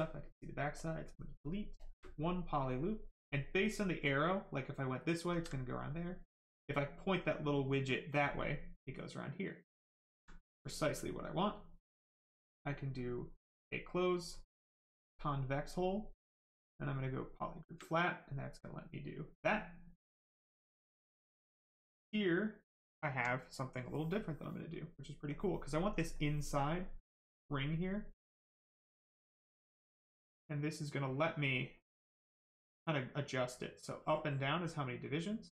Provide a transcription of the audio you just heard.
I can see the backside. So I'm going to delete one poly loop. And based on the arrow, like if I went this way, it's going to go around there. If I point that little widget that way, it goes around here. Precisely what I want. I can do a close convex hole, and I'm going to go polygroup flat, and that's going to let me do that. Here, I have something a little different that I'm going to do, which is pretty cool, because I want this inside ring here. And this is going to let me kind of adjust it. So up and down is how many divisions.